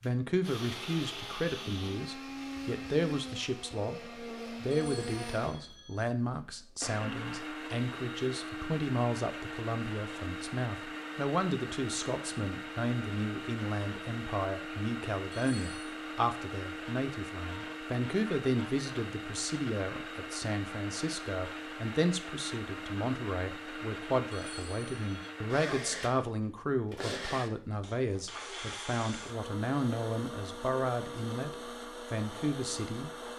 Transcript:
Vancouver refused to credit the news, yet there was the ship's log. There were the details, landmarks, soundings, anchorages for 20 miles up the Columbia from its mouth. No wonder the two Scotsmen named the new inland empire New Caledonia after their native land. Vancouver then visited the Presidio at San Francisco and thence proceeded to Monterey, where Quadra awaited him. The ragged, starveling crew of pilot Narvaez had found what are now known as Burrard Inlet, Vancouver City,